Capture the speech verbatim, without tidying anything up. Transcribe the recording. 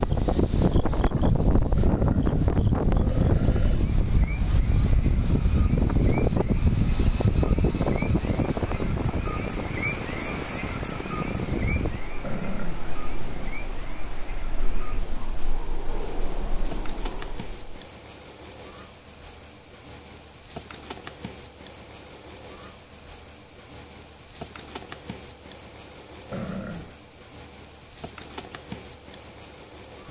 (no speech)